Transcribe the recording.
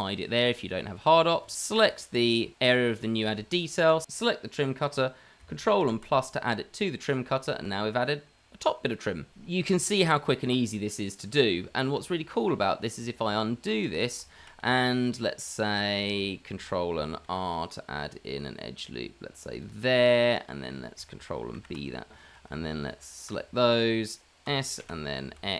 hide it there if you don't have hard ops. Select the area of the new added details, select the trim cutter, Control and plus to add it to the trim cutter, and now we've added a top bit of trim. You can see how quick and easy this is to do, and what's really cool about this is if I undo this, and let's say Control and R to add in an edge loop, let's say there, and then let's Control and B that, and then let's select those, S, and then X,